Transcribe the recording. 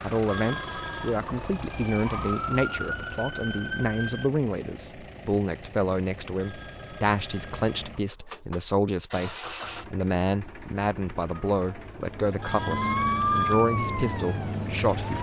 At all events, we are completely ignorant of the nature of the plot and the names of the ringleaders. The bull-necked fellow next to him dashed his clenched fist in the soldier's face, and the man, maddened by the blow, let go the cutlass, and drawing his pistol, shot his